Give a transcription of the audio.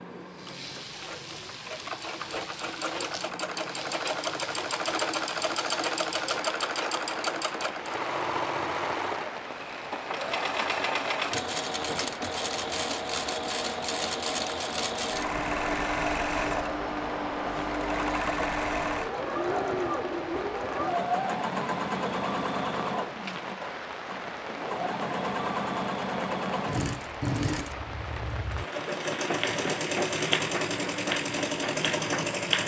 (no speech)